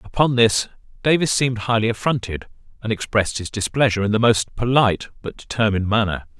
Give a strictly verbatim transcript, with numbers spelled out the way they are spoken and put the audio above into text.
Upon this, Davis seemed highly affronted, and expressed his displeasure in the most polite but determined manner.